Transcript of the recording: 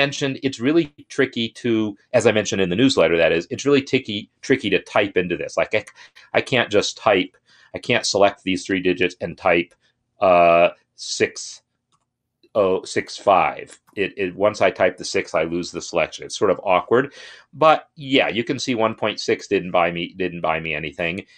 mentioned, it's really tricky to, as I mentioned in the newsletter, that is, it's really tricky to type into this. Like I can't just type, I can't select these 3 digits and type 6065. Once I type the 6, I lose the selection. It's sort of awkward, but yeah, you can see 1.6 didn't buy me anything.